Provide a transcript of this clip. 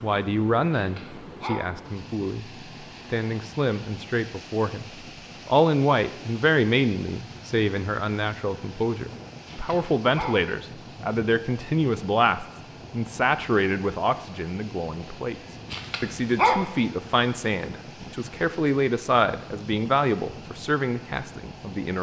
"Why do you run, then?" she asked him coolly, standing slim and straight before him, all in white and very maidenly save in her unnatural composure. Powerful ventilators added their continuous blasts and saturated with oxygen the glowing plates. Succeeded 2 feet of fine sand, which was carefully laid aside as being valuable for serving the casting of the inner